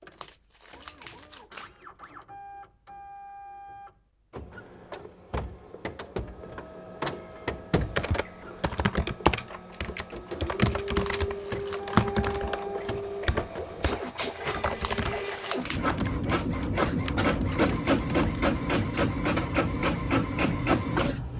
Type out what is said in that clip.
(no speech)